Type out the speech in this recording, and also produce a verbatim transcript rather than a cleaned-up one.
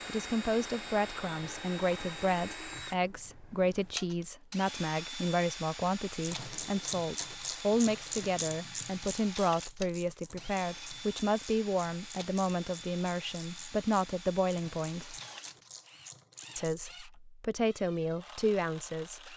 It is composed of breadcrumbs and grated bread, eggs, grated cheese, nutmeg in very small quantity, and salt, all mixed together and put in broth previously prepared, which must be warm at the moment of the immersion, but not at the boiling point. Potato meal, two ounces.